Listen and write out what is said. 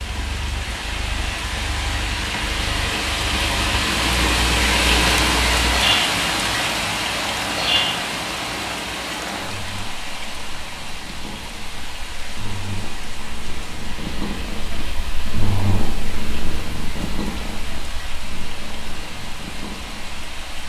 (no speech)